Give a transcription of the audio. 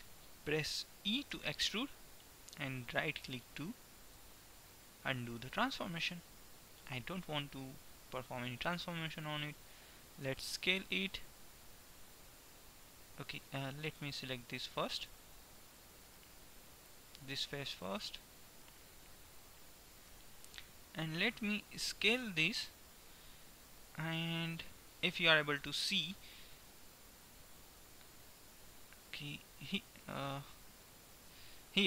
Press E to extrude and right click to undo the transformation. I don't want to perform any transformation on it. Let's scale it. Okay, let me select this first, this face first, and let me scale this. And if you are able to see, okay, here